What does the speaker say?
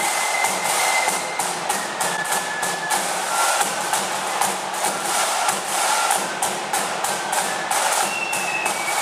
(no speech)